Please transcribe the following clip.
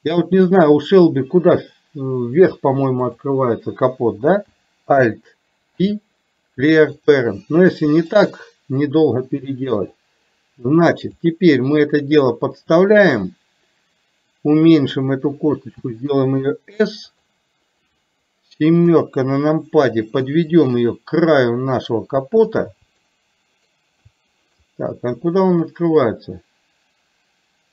Я вот не знаю, у Shelby куда вверх, по-моему, открывается капот, да? Alt и Clear Parent. Но если не так, недолго переделать. Значит, теперь мы это дело подставляем. Уменьшим эту косточку, сделаем ее S. Семерка на нампаде. Подведем ее к краю нашего капота. Так, а куда он открывается?